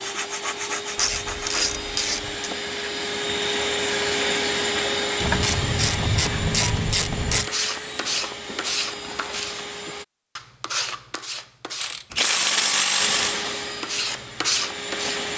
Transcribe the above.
(no speech)